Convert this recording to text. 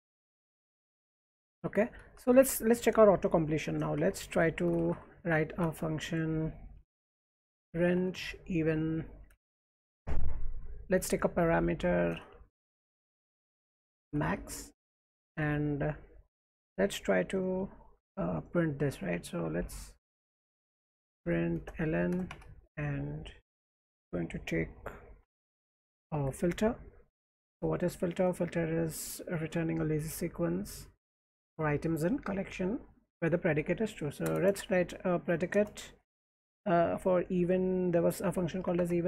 Okay, so let's check out auto completion now. Let's try to write a function range even. Let's take a parameter max and let's try to print this, right? So let's print ln and going to take a filter. So what is filter? Filter is returning a lazy sequence for items in collection where the predicate is true. So let's write a predicate for even. There was a function called as even.